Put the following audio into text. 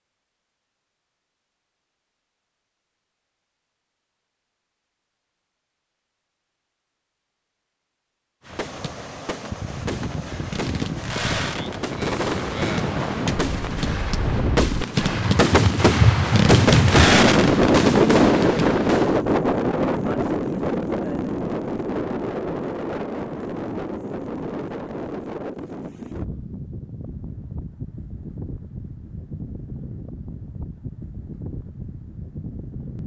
(no speech)